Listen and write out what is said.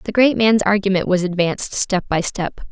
The great man's argument was advanced step by step.